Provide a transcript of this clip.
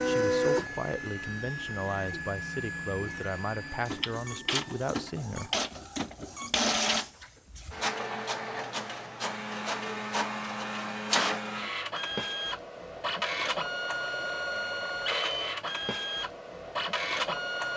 She was so quietly conventionalized by city clothes that I might have passed her on the street without seeing her.